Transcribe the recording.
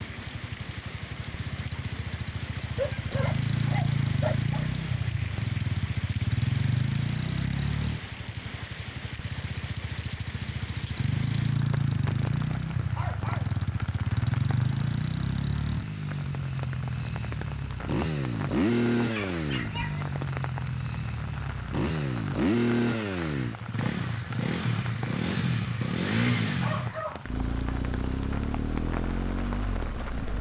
(no speech)